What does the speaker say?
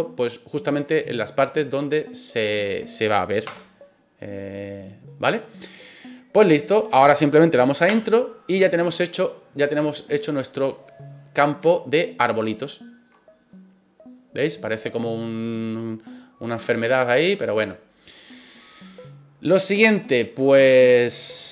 pues justamente en las partes donde se va a ver. ¿Vale? Pues listo, ahora simplemente vamos a intro y ya tenemos hecho nuestro campo de arbolitos. ¿Veis? Parece como una enfermedad ahí, pero bueno. Lo siguiente, pues